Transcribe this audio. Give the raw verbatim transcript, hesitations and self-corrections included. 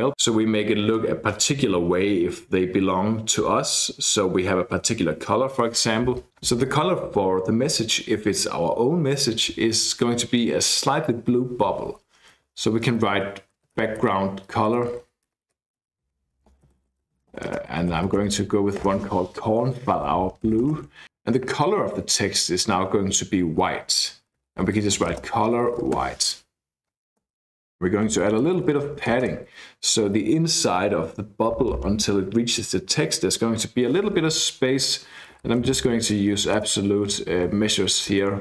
So we make it look a particular way if they belong to us. So we have a particular color, for example. So the color for the message, if it's our own message, is going to be a slightly blue bubble. So we can write background color. Uh, and I'm going to go with one called cornflower blue. And the color of the text is now going to be white. And we can just write color white. We're going to add a little bit of padding. So the inside of the bubble, until it reaches the text, there's going to be a little bit of space. And I'm just going to use absolute uh, measures here